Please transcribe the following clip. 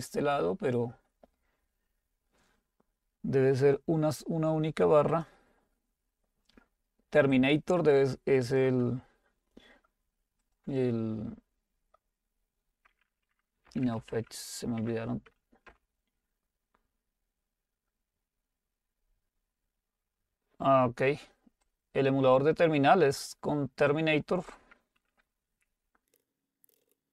este lado, pero debe ser una única barra. Terminator es no, fetch, se me olvidaron. Ok, el emulador de terminal es con Terminator.